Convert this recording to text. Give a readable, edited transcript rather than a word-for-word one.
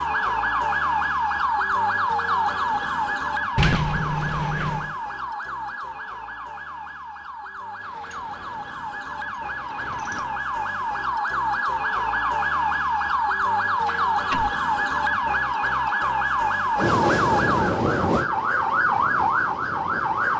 (no speech)